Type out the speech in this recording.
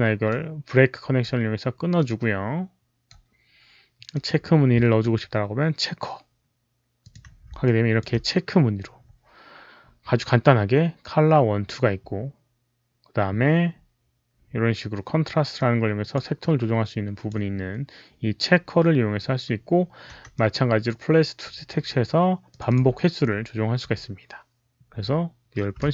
이걸 브레이크 커넥션을 이용해서 끊어주고요. 체크 무늬를 넣어주고 싶다라고 하면 체커 하게 되면 이렇게 체크 무늬로 아주 간단하게 컬러 1, 2가 있고, 그 다음에 이런 식으로 컨트라스트라는 걸 이용해서 색톤을 조정할 수 있는 부분이 있는 이 체커를 이용해서 할 수 있고, 마찬가지로 플레이스 투 텍스처에서 반복 횟수를 조정할 수가 있습니다. 그래서 10번